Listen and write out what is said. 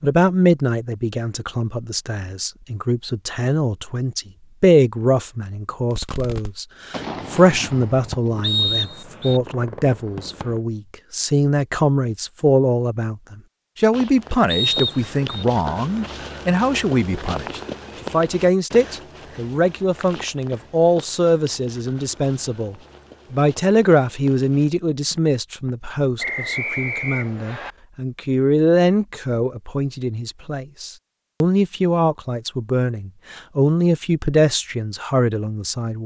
But about midnight they began to clump up the stairs, in groups of 10 or 20, big, rough men in coarse clothes, fresh from the battle line where they had fought like devils for a week, seeing their comrades fall all about them. Shall we be punished if we think wrong? And how shall we be punished? To fight against it, the regular functioning of all services is indispensable. By telegraph he was immediately dismissed from the post of Supreme Commander, and Kirilenko appointed in his place. Only a few arc lights were burning, only a few pedestrians hurried along the sidewalk.